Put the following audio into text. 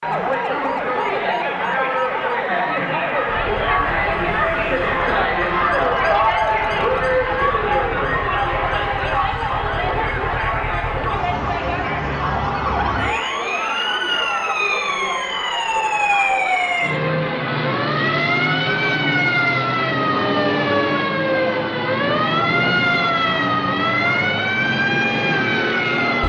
(no speech)